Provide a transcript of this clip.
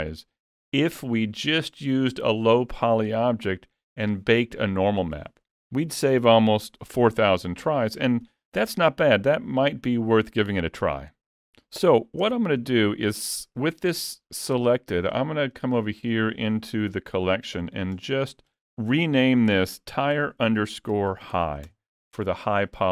if we just used a low poly object and baked a normal map. We'd save almost 4,000 tries, and that's not bad. That might be worth giving it a try. So what I'm going to do is, with this selected, I'm going to come over here into the collection and just rename this tire_high for the high poly.